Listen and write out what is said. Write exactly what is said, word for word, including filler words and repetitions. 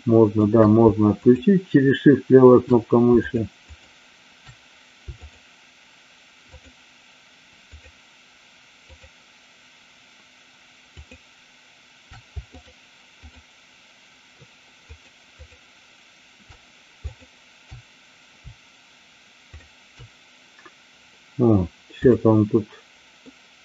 Можно, да, можно отключить через Shift, левая кнопка мыши. О, сейчас он тут